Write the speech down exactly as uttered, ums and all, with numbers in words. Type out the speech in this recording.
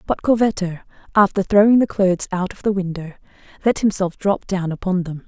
But Corvetto, after throwing the clothes out of the window, let himself drop down upon them.